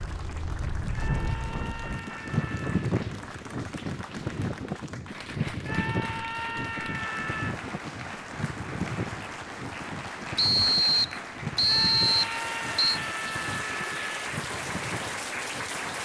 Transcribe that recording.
(no speech)